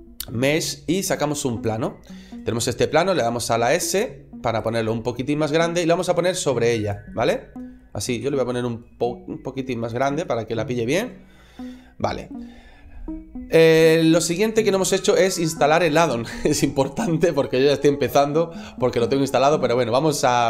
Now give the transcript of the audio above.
Mesh y sacamos un plano. Tenemos este plano, le damos a la S para ponerlo un poquitín más grande y lo vamos a poner sobre ella, ¿vale? Así, yo le voy a poner un poquitín más grande para que la pille bien. Vale. Lo siguiente que no hemos hecho es instalar el addon. Es importante porque yo ya estoy empezando, porque lo tengo instalado, pero bueno, vamos a